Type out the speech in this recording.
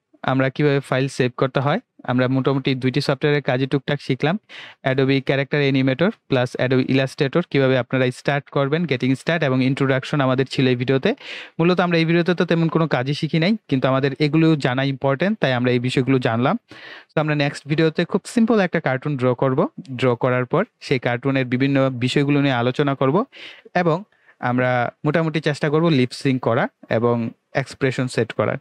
আমরা কিভাবে file save করতে হয়। আমরা মোটামুটি দুইটি সফটওয়্যারের কাজে টুকটাক শিখলাম, Adobe character animator plus Adobe Illustrator কিভাবে আপনারা স্টার্ট করবেন, গেটিং স্টার্ট এবং ইন্ট্রোডাকশন আমাদের ছিল এই ভিডিওতে। মূলত আমরা এই ভিডিওতে তো তেমন কোনো কাজই শিখি নাই, কিন্তু আমাদের এগুলো জানা ইম্পর্টেন্ট, তাই আমরা এই বিষয়গুলো জানলাম। তো আমরা নেক্সট ভিডিওতে খুব সিম্পল একটা কার্টুন ড্র করব। ড্র করার পর সেই কার্টুনের বিভিন্ন বিষয়গুলো নিয়ে আলোচনা করব এবং আমরা মোটামুটি চেষ্টা করব লিপ সিঙ্ক করা এবং এক্সপ্রেশন সেট করার।